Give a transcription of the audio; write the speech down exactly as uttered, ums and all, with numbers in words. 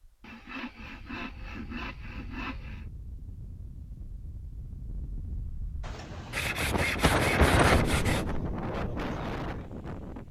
(no speech)